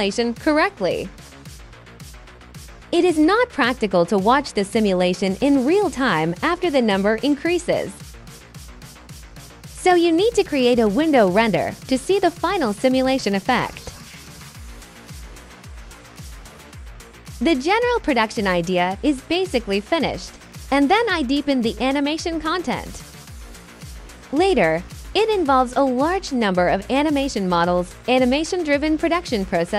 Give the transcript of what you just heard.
correctly. It is not practical to watch the simulation in real time after the number increases. So you need to create a window render to see the final simulation effect. The general production idea is basically finished, and then I deepen the animation content. Later, it involves a large number of animation models, animation-driven production process,